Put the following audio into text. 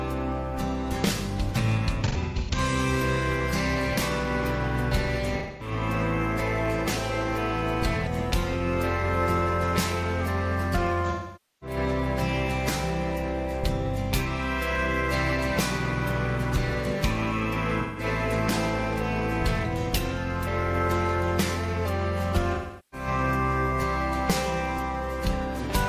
(no speech)